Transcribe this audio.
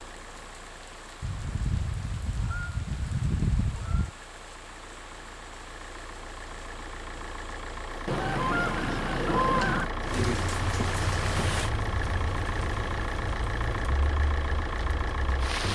(no speech)